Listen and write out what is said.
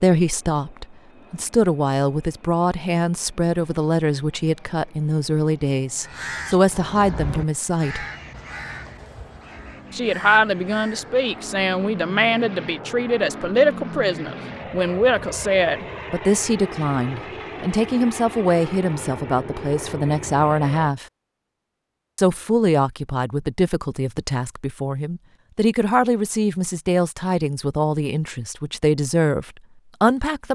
There he stopped, and stood a while with his broad hands spread over the letters which he had cut in those early days, so as to hide them from his sight. She had hardly begun to speak, saying we demanded to be treated as political prisoners, when Whitaker said... But this he declined, and taking himself away, hid himself about the place for the next hour and a half, so fully occupied with the difficulty of the task before him that he could hardly receive Mrs. Dale's tidings with all the interest which they deserved. Unpack them